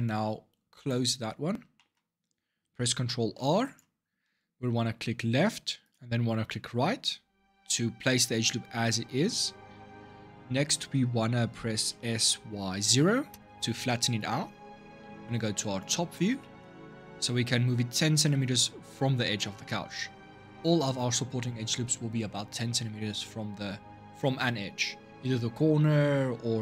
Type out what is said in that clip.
Now close that one. Press Ctrl R. We want to click left and then want to click right to place the edge loop as it is. Next, we want to press SY0 to flatten it out. I'm going to go to our top view so we can move it 10 centimeters from the edge of the couch. All of our supporting edge loops will be about 10 centimeters from an edge, either the corner or